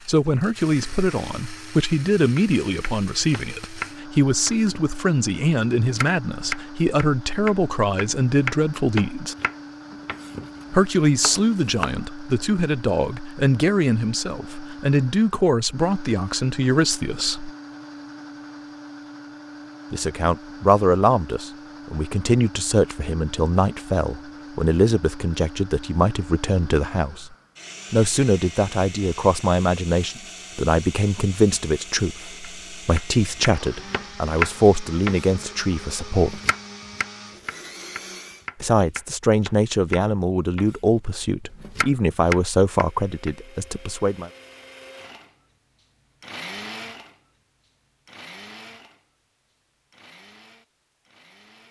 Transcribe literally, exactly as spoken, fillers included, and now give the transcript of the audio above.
So when Hercules put it on, which he did immediately upon receiving it, he was seized with frenzy, and, in his madness, he uttered terrible cries and did dreadful deeds. Hercules slew the giant, the two-headed dog, and Geryon himself, and in due course brought the oxen to Eurystheus. This account rather alarmed us, and we continued to search for him until night fell, when Elizabeth conjectured that he might have returned to the house. No sooner did that idea cross my imagination than I became convinced of its truth. My teeth chattered, and I was forced to lean against a tree for support. Besides, the strange nature of the animal would elude all pursuit, even if I were so far credited as to persuade my...